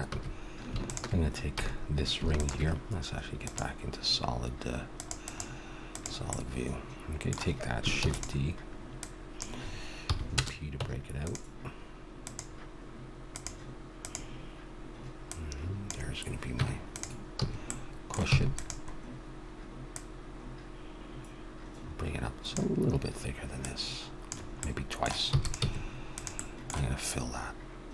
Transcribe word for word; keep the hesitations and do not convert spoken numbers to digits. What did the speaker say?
I'm going to take this ring here. Let's actually get back into solid, uh, solid view. Okay, take that Shift D, P to break it out. Mm-hmm. There's going to be my cushion. Bring it up so a little bit thicker than this, maybe twice. I'm going to fill that.